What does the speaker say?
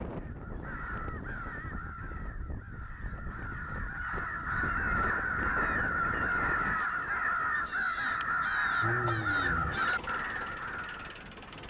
(no speech)